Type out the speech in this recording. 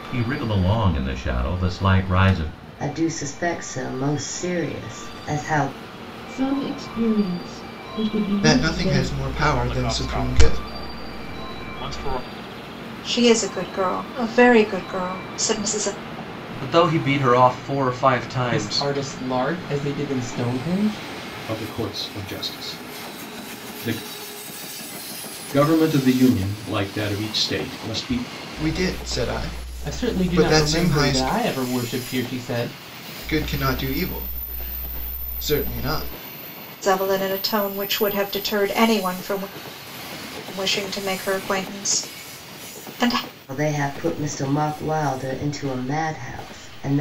He wriggled along in the shadow of a slight rise of... I do suspect so, most serious, as how... Some experience which would be... That nothing has more power than supreme good. Once for all. She is a good girl. A very good girl, said Mrs. But though he beat her off 4 or 5 times... His artist lard, as they did in Stonehenge? Of the courts of justice. The government of the Union, like that of each state, must be... We did, said I. I certainly do not remember that I ever worshipped here, she said. Good cannot do evil. Certainly not. Evelyn in a tone which would have deterred anyone from wishing to make her acquaintance. And they have put Mr. Mark Wilder into a madhouse.